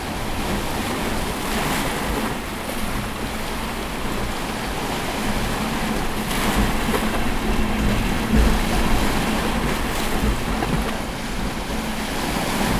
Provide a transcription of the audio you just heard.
(no speech)